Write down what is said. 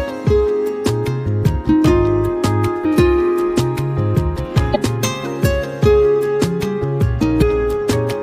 (no speech)